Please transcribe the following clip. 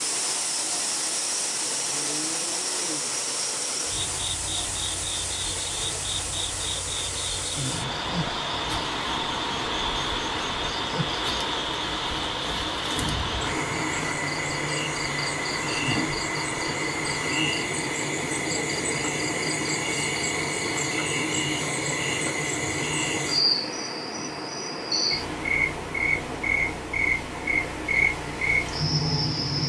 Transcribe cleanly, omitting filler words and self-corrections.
(no speech)